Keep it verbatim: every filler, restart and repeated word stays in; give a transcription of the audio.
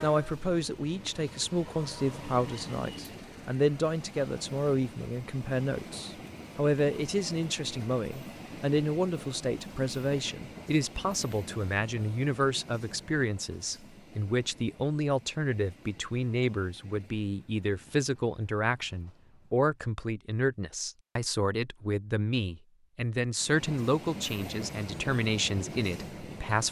Now I propose that we each take a small quantity of the powder tonight, and then dine together tomorrow evening and compare notes. However, it is an interesting mummy, and in a wonderful state of preservation. It is possible to imagine a universe of experiences in which the only alternative between neighbors would be either physical interaction or complete inertness. I sort it with the me, and then certain local changes and determinations in it pass